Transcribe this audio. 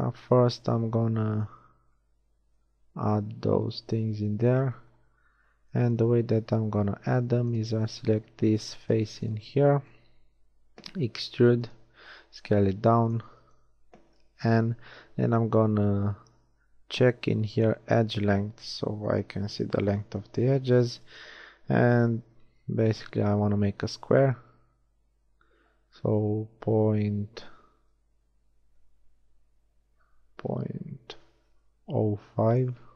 First I'm gonna add those things in there, and the way that I'm gonna add them is I select this face in here, extrude, scale it down, and then I'm gonna check in here edge length so I can see the length of the edges, and basically I want to make a square, so 0.05